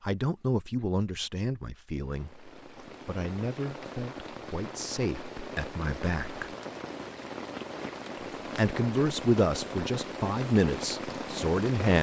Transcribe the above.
I don't know if you will understand my feeling, but I never felt quite safe at my back. And converse with us for just 5 minutes, sword in hand.